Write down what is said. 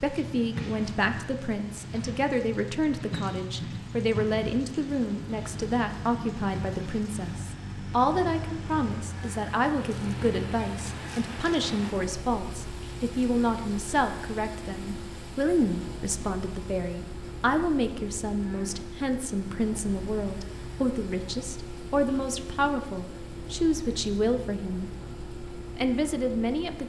Bécafigue went back to the prince, and together they returned to the cottage, where they were led into the room next to that occupied by the princess. All that I can promise is that I will give him good advice, and punish him for his faults, if he will not himself correct them. Willingly, responded the fairy. I will make your son the most handsome prince in the world, or the richest, or the most powerful. Choose which you will for him. And visited many of the